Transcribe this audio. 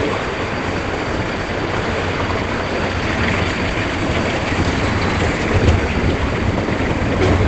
(no speech)